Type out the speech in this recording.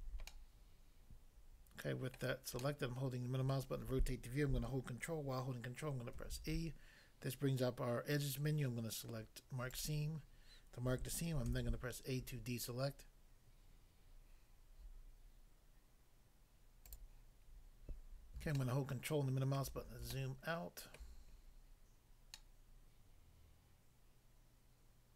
Okay, with that selected, I'm holding the middle mouse button to rotate the view. I'm going to hold Control. While holding Control, I'm going to press E. This brings up our Edges menu. I'm going to select Mark Seam. To mark the seam, I'm then going to press A to deselect. Okay, I'm going to hold Control and the middle mouse button to zoom out.